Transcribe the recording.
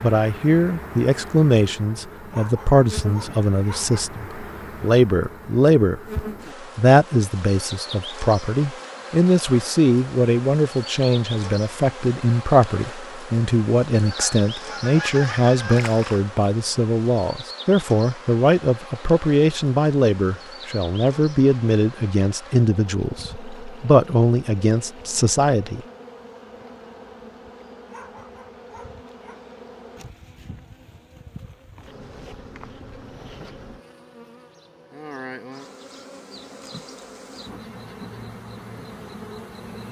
but I hear the exclamations of the partisans of another system. Labor, labor. That is the basis of property. In this we see what a wonderful change has been effected in property, and to what an extent nature has been altered by the civil laws. Therefore, the right of appropriation by labor shall never be admitted against individuals, but only against society.